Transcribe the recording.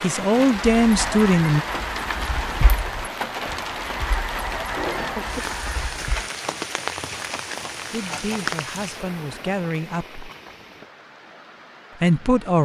He's all damn stood in the... Could be her husband was gathering up and put our